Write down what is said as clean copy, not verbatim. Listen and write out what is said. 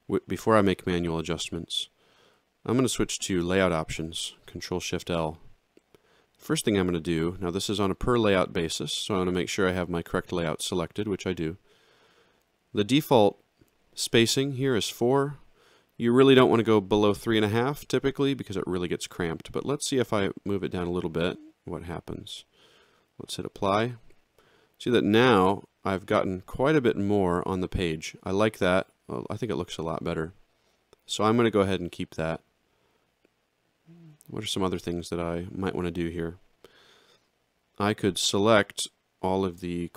before I make manual adjustments, I'm going to switch to Layout Options, Control-Shift-L. First thing I'm going to do, now this is on a per layout basis, so I want to make sure I have my correct layout selected, which I do. The default spacing here is 4. You really don't want to go below 3.5 typically because it really gets cramped, but let's see if I move it down a little bit, what happens. Let's hit Apply. See that now I've gotten quite a bit more on the page. I like that. Well, I think it looks a lot better. So I'm going to go ahead and keep that. What are some other things that I might want to do here? I could select all of the